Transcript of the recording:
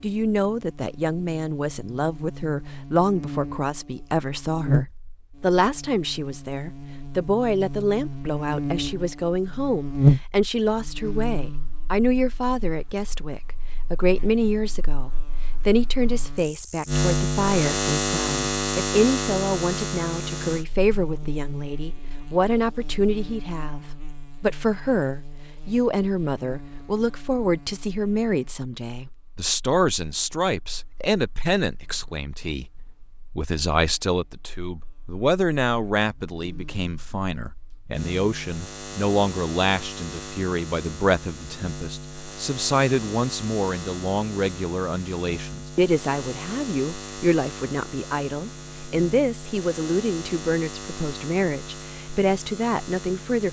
Do you know that that young man was in love with her long before Crosbie ever saw her? The last time she was there, the boy let the lamp blow out as she was going home, and she lost her way. I knew your father at Guestwick a great many years ago." Then he turned his face back toward the fire and sighed. If any fellow wanted now to curry favour with the young lady, what an opportunity he'd have! But for her, you and her mother will look forward to see her married some day. "The Stars and Stripes, and a pennant!" exclaimed he, with his eye still at the tube. The weather now rapidly became finer, and the ocean, no longer lashed into fury by the breath of the tempest, subsided once more into long regular undulations. "Did as I would have you, your life would not be idle." In this he was alluding to Bernard's proposed marriage, but as to that nothing further